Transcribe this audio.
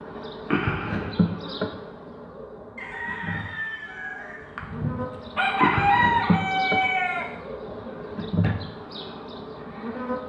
(no speech)